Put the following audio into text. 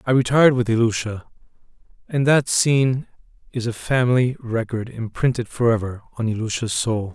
I retired with Ilusha, and that scene is a family record imprinted forever on Ilusha's soul.